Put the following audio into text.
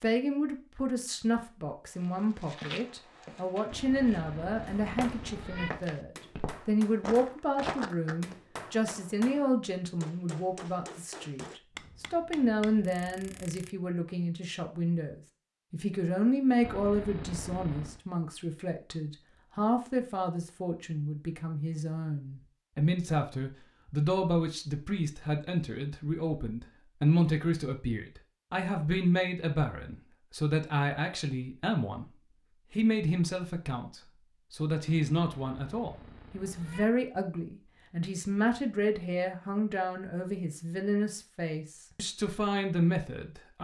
Fagin would have put a snuff box in one pocket, a watch in another, and a handkerchief in a third. Then he would walk about the room just as any old gentleman would walk about the street, stopping now and then as if he were looking into shop windows. If he could only make Oliver dishonest, monks reflected, half their father's fortune would become his own. A minute after, the door by which the priest had entered reopened, and Monte Cristo appeared. "I have been made a baron, so that I actually am one. He made himself a count, so that he is not one at all." He was very ugly, and his matted red hair hung down over his villainous face. To find the method,